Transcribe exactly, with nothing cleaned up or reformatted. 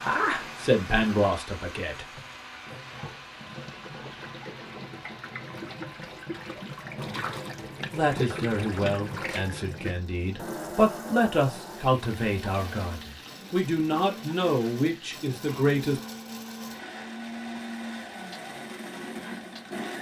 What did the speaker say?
Ah, said Pangloss to Paquette. That is very well, answered Candide, but let us cultivate our garden. We do not know which is the greatest